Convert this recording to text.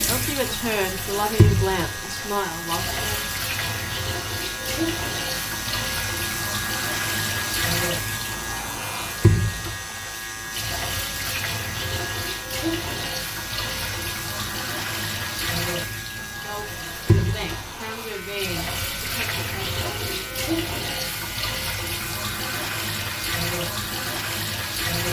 Elsie returned, the loving glance, a smile lost on her.